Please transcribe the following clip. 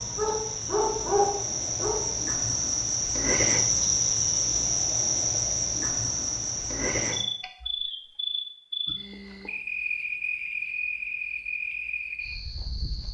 (no speech)